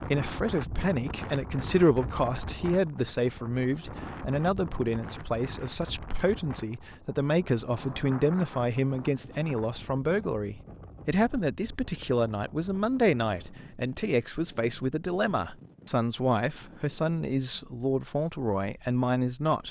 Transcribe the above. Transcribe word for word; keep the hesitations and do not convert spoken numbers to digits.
In a fret of panic and at considerable cost, he had the safe removed and another put in its place of such potency that the makers offered to indemnify him against any loss from burglary. It happened that this particular night was a Monday night, and T X was faced with a dilemma. Son's wife, her son is Lord Fauntleroy and mine is not.